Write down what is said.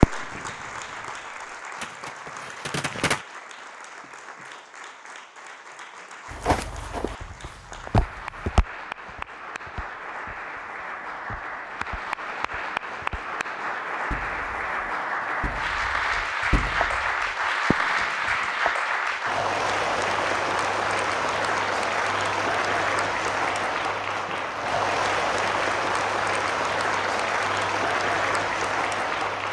(no speech)